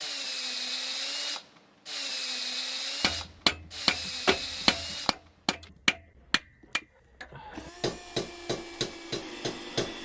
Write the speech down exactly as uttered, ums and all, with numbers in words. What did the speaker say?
(no speech)